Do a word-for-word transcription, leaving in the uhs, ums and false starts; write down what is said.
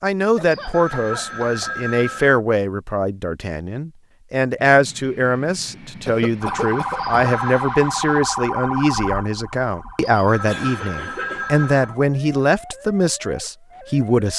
"I know that Porthos was in a fair way," replied D'Artagnan. "And as to Aramis, to tell you the truth, I have never been seriously uneasy on his account." The hour that evening, and that when he left the mistress, he would